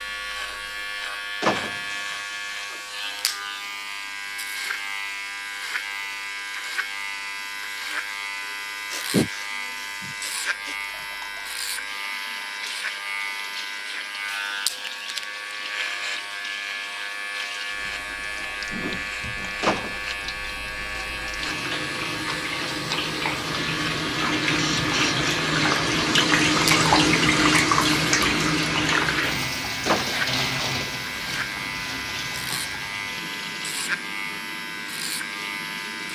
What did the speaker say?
(no speech)